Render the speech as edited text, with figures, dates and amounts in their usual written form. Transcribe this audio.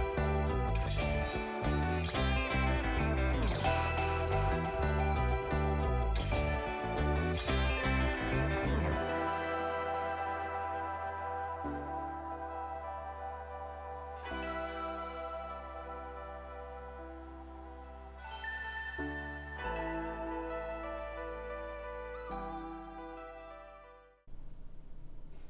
(no speech)